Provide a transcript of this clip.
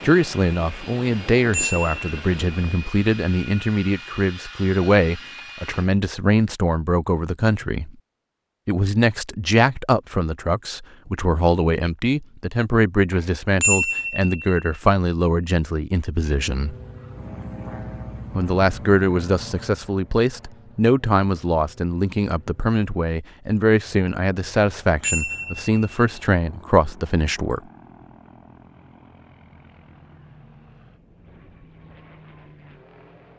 Curiously enough, only a day or so after the bridge had been completed and the intermediate cribs cleared away, a tremendous rainstorm broke over the country. It was next jacked up from the trucks, which were hauled away empty, the temporary bridge was dismantled, and the girder finally lowered gently into position. When the last girder was thus successfully placed, no time was lost in linking up the permanent way, and very soon I had the satisfaction of seeing the first train cross the finished work.